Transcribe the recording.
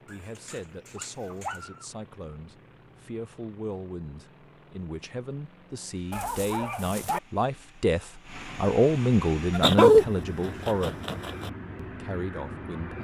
We have said that the soul has its cyclones, fearful whirlwinds, in which heaven, the sea, day, night, life, death, are all mingled in unintelligible horror, carried off wind.